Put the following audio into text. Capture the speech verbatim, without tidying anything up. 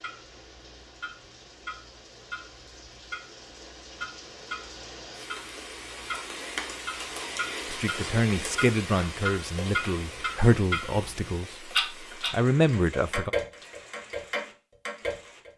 Streaked attorney skidded round curves and literally hurdled obstacles. I remembered I forgot.